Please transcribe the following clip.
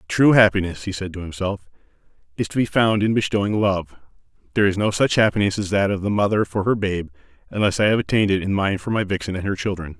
True happiness, he said to himself, is to be found in bestowing love. There is no such happiness as that of the mother for her babe, unless I have attained it in mine for my vixen and her children.